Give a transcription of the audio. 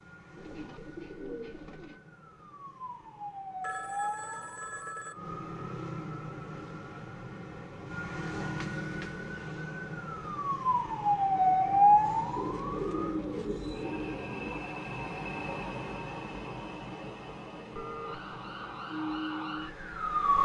(no speech)